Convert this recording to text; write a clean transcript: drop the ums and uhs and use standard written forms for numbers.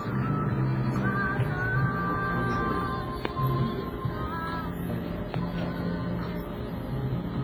(no speech)